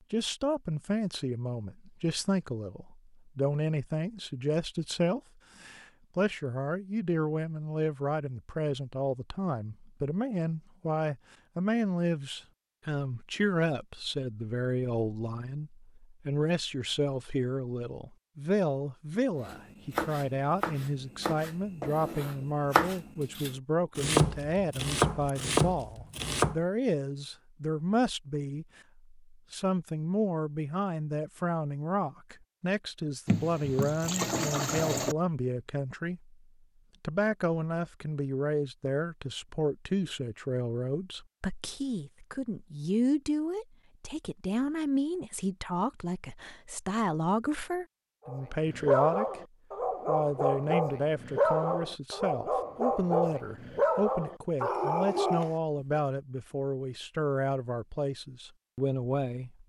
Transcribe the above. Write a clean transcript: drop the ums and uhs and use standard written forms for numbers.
Just stop and fancy a moment. Just think a little. Don't anything suggest itself? Bless your heart, you dear women live right in the present all the time. But a man, why, a man lives... cheer up, said the very old lion, and rest yourself here a little. Villa, he cried out in his excitement, dropping the marble, which was broken into atoms by the fall. There must be something more behind that frowning rock. Next is the Bloody Run and Hail Columbia country. Tobacco enough can be raised there to support 2 such railroads. But Keith, couldn't you do it? Take it down, I mean, as he talked like a stylographer? And patriotic? Why, they named it after Congress itself. Open the letter. Open it quick, and let's know all about it before we stir out of our places. Went away.